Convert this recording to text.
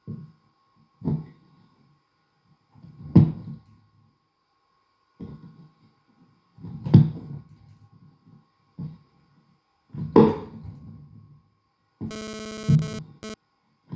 (no speech)